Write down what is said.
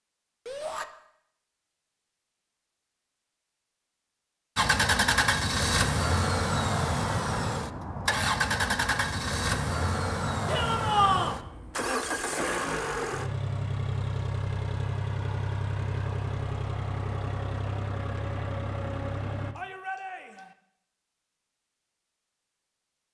(no speech)